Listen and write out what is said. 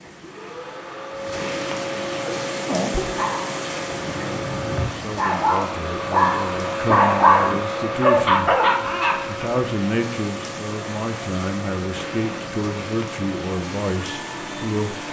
Southern Crawford was a commonwealth institution. The thousand natures of my time have escaped towards virtue or vice, will